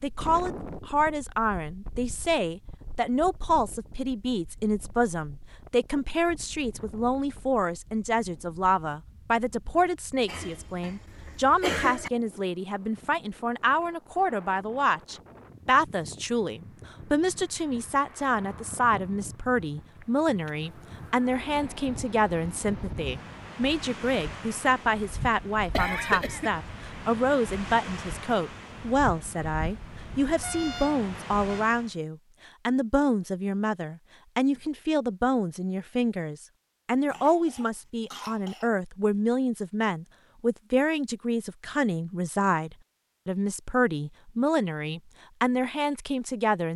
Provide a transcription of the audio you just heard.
They call it hard as iron. They say that no pulse of pity beats in its bosom. They compare its streets with lonely forests and deserts of lava. By the deported snakes, he exclaimed. John McCaskey and his lady have been frightened for an hour and a quarter by the watch. Bathos, truly. But Mr. Toomey sat down at the side of Miss Purdy, millinery, and their hands came together in sympathy. Major Grigg, who sat by his fat wife on the top step, arose and buttoned his coat. Well, said I, you have seen bones all around you, and the bones of your mother, and you can feel the bones in your fingers. And there always must be on an earth where millions of men, with varying degrees of cunning, reside. Of Miss Purdy, millinery, and their hands came together